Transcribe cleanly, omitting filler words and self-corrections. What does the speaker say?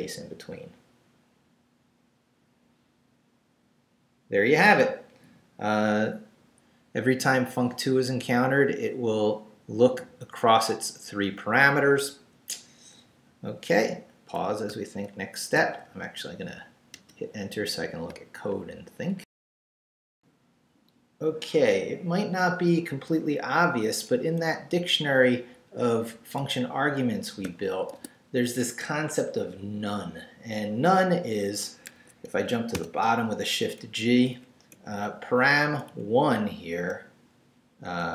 space in between. There you have it. Every time func2 is encountered, it will look across its 3 parameters. Okay, pause as we think next step. I'm actually going to hit enter so I can look at code and think. Okay, it might not be completely obvious, but in that dictionary of function arguments we built, there's this concept of none. And none is, if I jump to the bottom with a Shift G, param1 here,